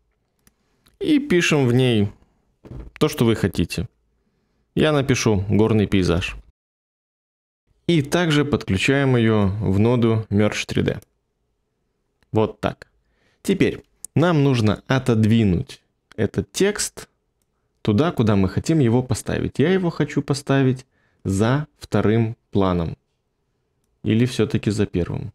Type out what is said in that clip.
И пишем в ней то, что вы хотите. Я напишу горный пейзаж. И также подключаем ее в ноду Merge 3D. Вот так. Теперь нам нужно отодвинуть этот текст туда, куда мы хотим его поставить. Я его хочу поставить за вторым планом. Или все-таки за первым.